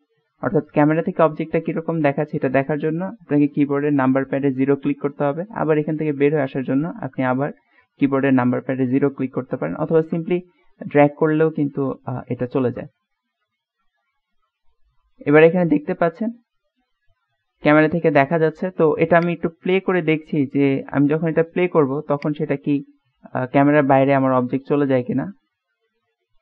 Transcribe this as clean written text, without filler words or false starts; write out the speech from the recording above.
অর্থাৎ ক্যামেরা থেকে অবজেক্টটা কিরকম দেখাচ্ছে এটা দেখার জন্য আপনাকে কিবোর্ডের নাম্বার প্যাডে 0 ক্লিক করতে হবে। আবার এখান থেকে বের হয়ে আসার জন্য আপনি আবার কিবোর্ডের নাম্বার প্যাডে 0 ক্লিক করতে পারেন, অথবা সিম্পলি ড্র্যাগ করলেও কিন্তু এটা চলে যায়। এবার এখানে দেখতে পাচ্ছেন ক্যামেরা থেকে দেখা যাচ্ছে। তো এটা আমি একটু প্লে করে দেখছি যে আমি যখন এটা প্লে করব তখন সেটা কি ক্যামেরার বাইরে আমার অবজেক্ট চলে যায় কিনা।